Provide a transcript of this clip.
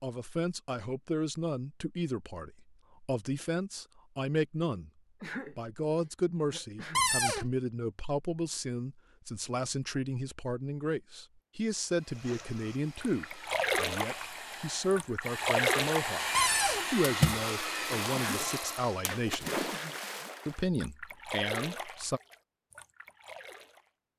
Of offense I hope there is none to either party. Of defense I make none, by God's good mercy, having committed no palpable sin since last entreating his pardon and grace. He is said to be a Canadian too, and yet he served with our friends the Mohawks, who, as you know, are one of the 6 allied nations. Opinion and